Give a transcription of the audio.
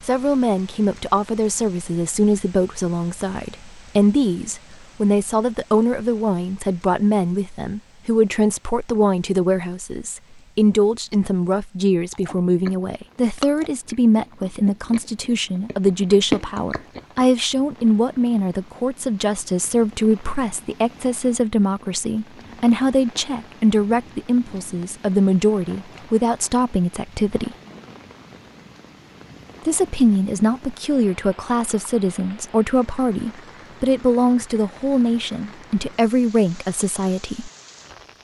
Several men came up to offer their services as soon as the boat was alongside, and these, when they saw that the owner of the wines had brought men with them who would transport the wine to the warehouses, indulged in some rough jeers before moving away. The third is to be met with in the constitution of the judicial power. I have shown in what manner the courts of justice serve to repress the excesses of democracy, and how they check and direct the impulses of the majority without stopping its activity. This opinion is not peculiar to a class of citizens or to a party, but it belongs to the whole nation and to every rank of society.